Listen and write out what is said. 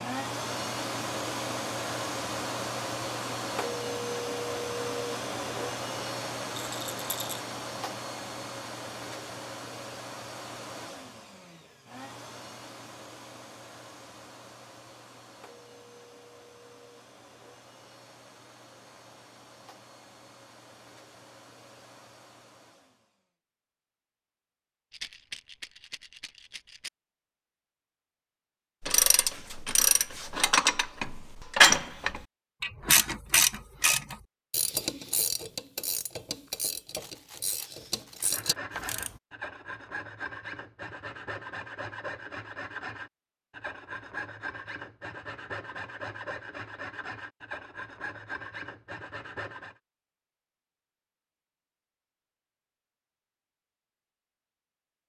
(no speech)